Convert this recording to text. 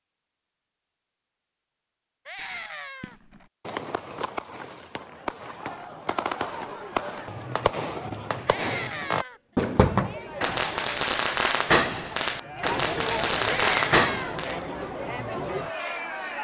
(no speech)